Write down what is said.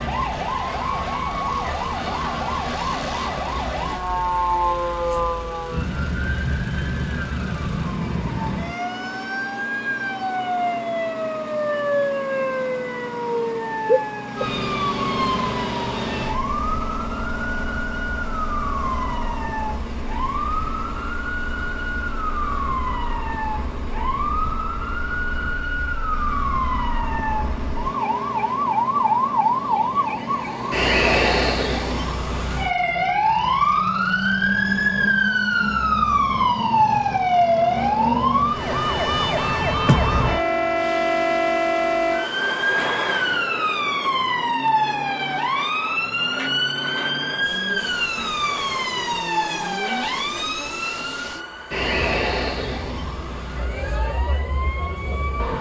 (no speech)